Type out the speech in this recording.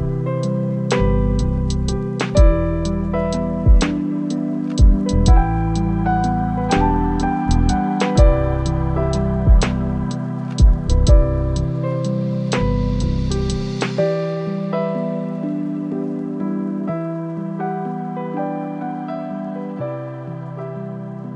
(no speech)